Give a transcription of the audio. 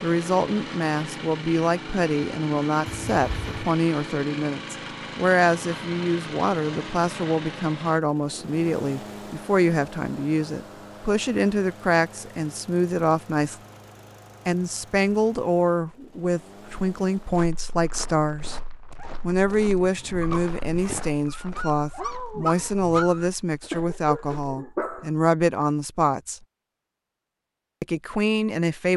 The resultant mask will be like putty and will not set for 20 or 30 minutes. Whereas if you use water, the plaster will become hard almost immediately before you have time to use it. Push it into the cracks and smooth it off nicely, and spangled or with twinkling points like stars. Whenever you wish to remove any stains from cloth, moisten a little of this mixture with alcohol and rub it on the spots. Like a queen in a fable.